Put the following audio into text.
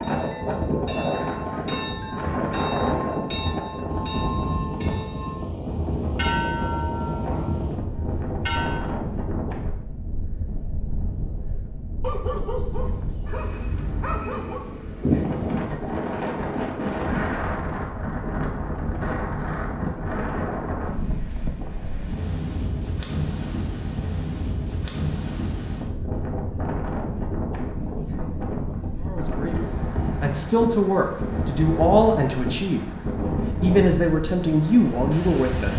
And still to work, to do all and to achieve, even as they were tempting you while you were with them.